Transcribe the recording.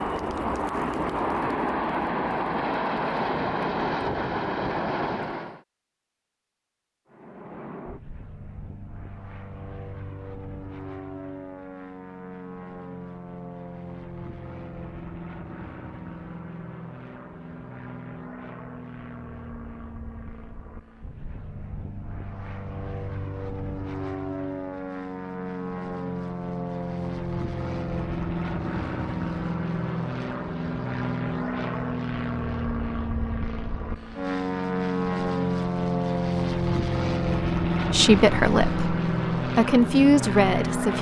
She bit her lip. A confused red suffused